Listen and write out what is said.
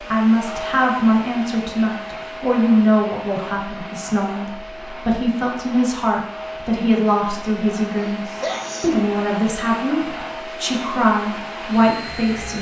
"I must have my answer to night, or you know what will happen," he snarled, but he felt in his heart that he had lost through his eagerness. "Did any one of this happen?" she cried, white faced and